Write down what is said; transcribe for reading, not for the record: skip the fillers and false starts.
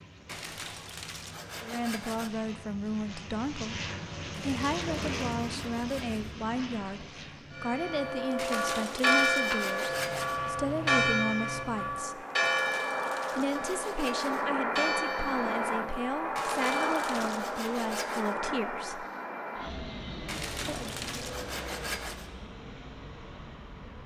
When the bodyguard from ruin to Donegal, a high-weathered wall surrounded a wide yard, guarded at the entrance by 2 massive doors, studded with enormous spikes. In anticipation, I had fancied Paula as a pale, sad little girl with blue eyes full of tears.